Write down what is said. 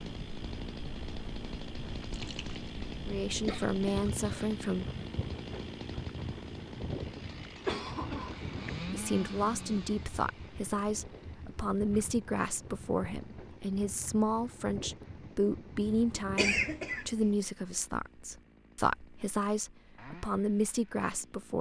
Creation for a man suffering from... He seemed lost in deep thought, his eyes upon the misty grass before him, and his small French boot beating time to the music of his thoughts. His eyes upon the misty grass before